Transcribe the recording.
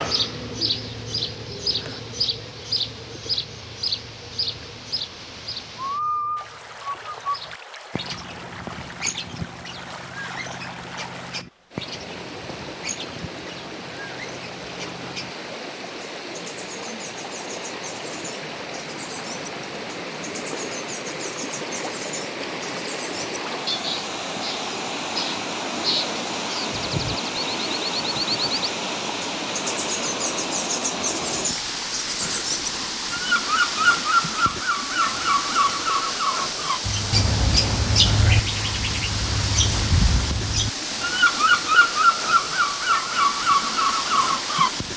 (no speech)